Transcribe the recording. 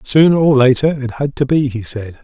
Sooner or later it had to be, he said.